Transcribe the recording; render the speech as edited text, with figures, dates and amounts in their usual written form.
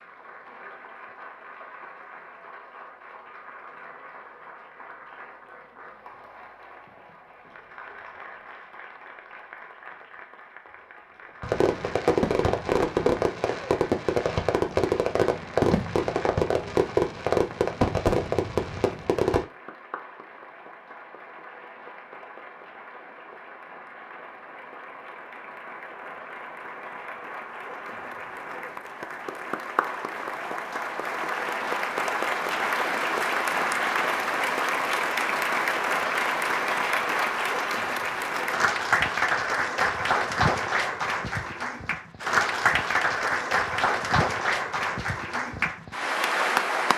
(no speech)